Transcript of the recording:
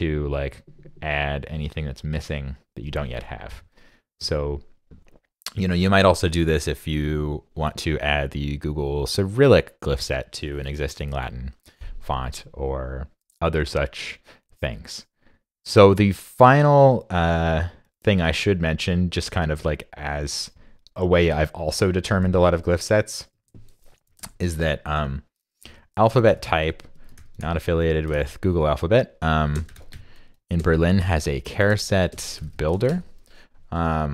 to like add anything that's missing that you don't yet have. So, you know, you might also do this if you want to add the Google Cyrillic glyph set to an existing Latin font or other such things. So the final thing I should mention, just kind of like as a way I've also determined a lot of glyph sets, is that Alphabet Type, not affiliated with Google Alphabet, in Berlin has a char set builder.